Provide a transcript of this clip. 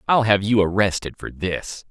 I'll have you arrested for this.